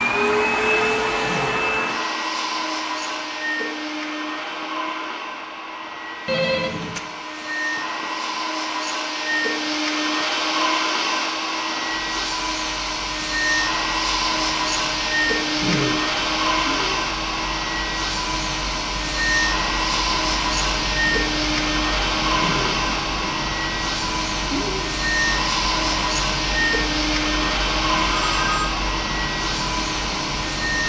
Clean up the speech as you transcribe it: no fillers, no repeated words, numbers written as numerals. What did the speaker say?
(no speech)